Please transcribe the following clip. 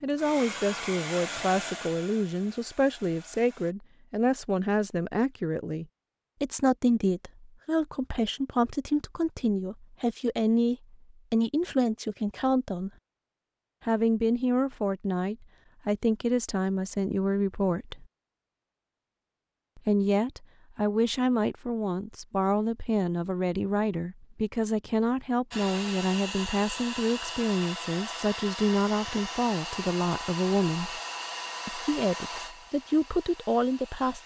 It is always best to avoid classical illusions, especially if sacred, unless one has them accurately. It's not indeed. Real compassion prompted him to continue. Have you any influence you can count on? Having been here a fortnight, I think it is time I sent you a report. And yet, I wish I might for once borrow the pen of a ready writer, because I cannot help knowing that I have been passing through experiences such as do not often fall to the lot of a woman. He added that you put it all in the past